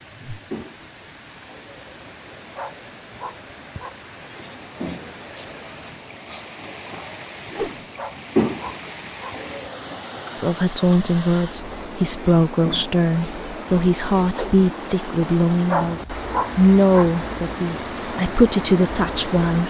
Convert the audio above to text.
Of her taunting words, his brow grows stern, though his heart beat thick with longing love. "No," said he, "I put you to the touch once.